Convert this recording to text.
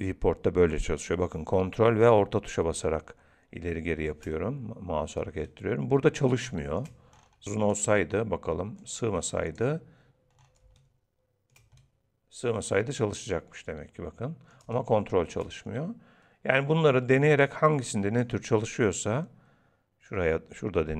viewport'ta böyle çalışıyor. Bakın kontrol ve orta tuşa basarak ileri geri yapıyorum. Mouse hareket ettiriyorum. Burada çalışmıyor. Uzun olsaydı bakalım, sığmasaydı çalışacakmış demek ki bakın. Ama kontrol çalışmıyor. Yani bunları deneyerek hangisinde ne tür çalışıyorsa şurada deneyim.